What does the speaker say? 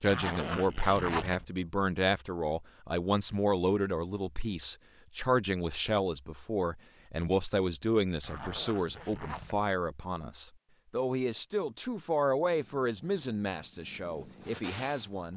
Judging that more powder would have to be burned after all, I once more loaded our little piece, charging with shell as before, and whilst I was doing this, our pursuers opened fire upon us. Though he is still too far away for his mizzenmast to show, if he has one.